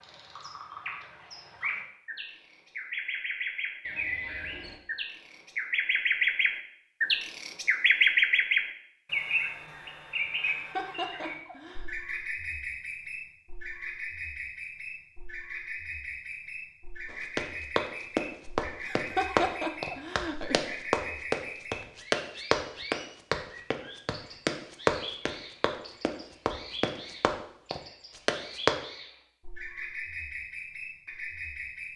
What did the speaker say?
(no speech)